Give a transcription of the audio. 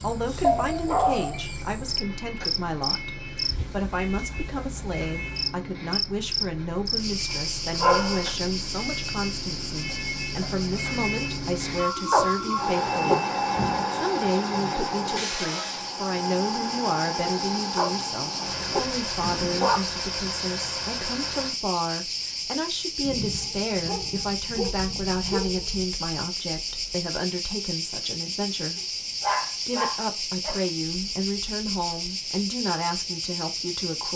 Although confined in a cage, I was content with my lot. But if I must become a slave, I could not wish for a nobler mistress than one who has shown so much constancy, and from this moment I swear to serve you faithfully. Some day you will put me to the proof, for I know who you are better than you do yourself. Holy Father, answered the princess, I come from far, and I should be in despair if I turned back without having attained my object. They have undertaken such an adventure. Give it up, I pray you, and return home, and do not ask me to help you to a